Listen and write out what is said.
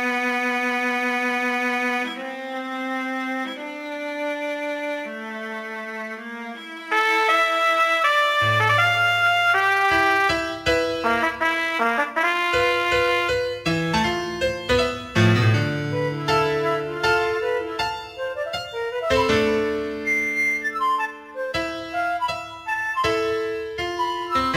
(no speech)